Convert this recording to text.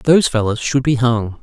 Those fellas should be hung.